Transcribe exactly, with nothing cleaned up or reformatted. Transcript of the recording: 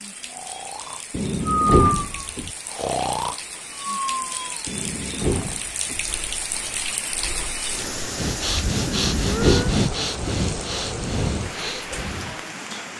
(no speech)